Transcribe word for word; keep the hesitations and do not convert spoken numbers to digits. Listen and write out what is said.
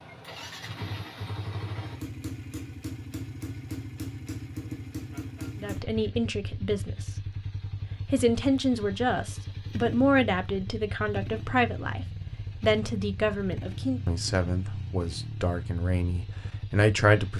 conduct any intricate business. His intentions were just, but more adapted to the conduct of private life than to the government of kings. The seventh was dark and rainy, and I tried to